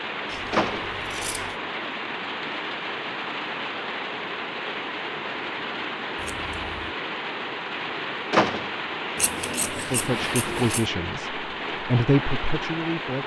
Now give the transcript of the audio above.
For such good positions, and they perpetually